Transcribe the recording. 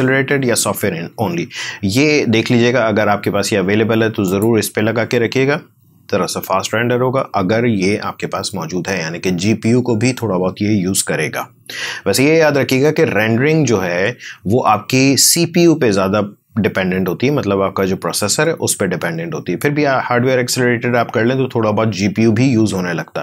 Accelerated या software only, ये देख लीजिएगा। अगर आपके पास ये अवेलेबल है तो ज़रूर इस पर लगा के रखिएगा, तरह से फास्ट रेंडर होगा। अगर ये आपके पास मौजूद है यानी कि GPU को भी थोड़ा बहुत ये यूज़ करेगा। वैसे ये याद रखिएगा कि रेंडरिंग जो है वो आपकी CPU पे ज़्यादा डिपेंडेंट होती है, मतलब आपका जो प्रोसेसर है उस पर डिपेंडेंट होती है। फिर भी हार्डवेयर एक्सेलरेटेड आप कर लें तो थोड़ा बहुत GPU भी यूज़ होने लगता है।